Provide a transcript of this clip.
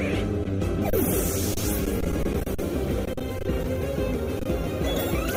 (no speech)